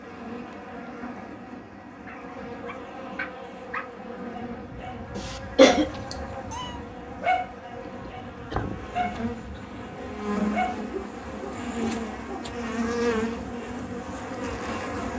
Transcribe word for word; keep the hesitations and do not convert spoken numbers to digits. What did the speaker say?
(no speech)